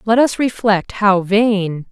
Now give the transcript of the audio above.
Let us reflect how vain